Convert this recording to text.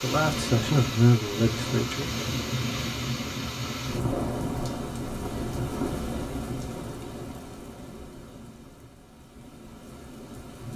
The last session of the legislature.